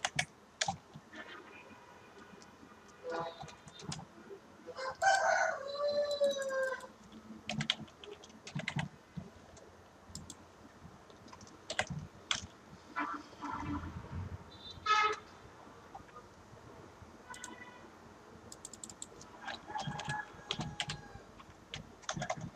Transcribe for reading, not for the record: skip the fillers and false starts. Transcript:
(no speech)